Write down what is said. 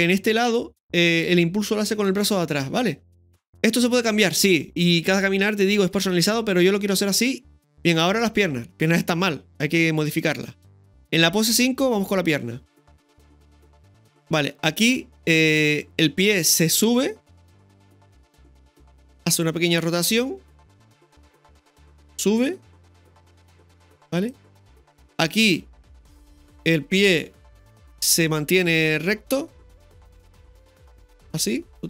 en este lado el impulso lo hace con el brazo de atrás, ¿vale? ¿Esto se puede cambiar? Sí. Y cada caminar, te digo, es personalizado, pero yo lo quiero hacer así. Bien, ahora las piernas. Piernas están mal. Hay que modificarlas. En la pose 5 vamos con la pierna. Vale, aquí el pie se sube. Hace una pequeña rotación. Sube. ¿Vale? Aquí el pie se mantiene recto. Así.